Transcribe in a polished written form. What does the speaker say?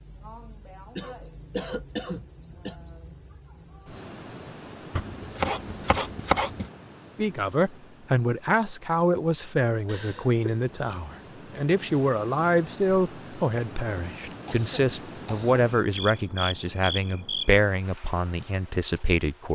ngon béo vậy. Speak of her, and would ask how it was faring with her queen in the tower, and if she were alive still or had perished. Consist of whatever is recognized as having a bearing upon the anticipated course